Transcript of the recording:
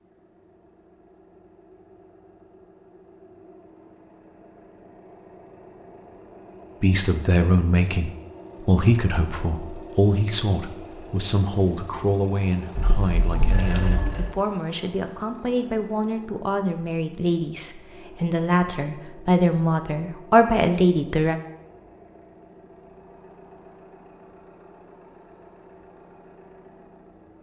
Beast of their own making, all he could hope for, all he sought, was some hole to crawl away in and hide like any animal. The former should be accompanied by 1 or 2 other married ladies, and the latter by their mother or by a lady direct.